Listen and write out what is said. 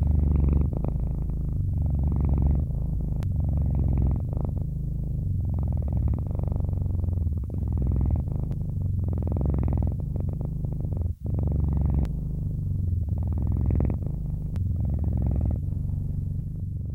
(no speech)